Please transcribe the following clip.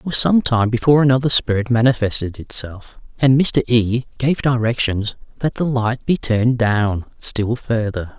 was some time before another spirit manifested itself, and Mr. E gave directions that the light be turned down still further.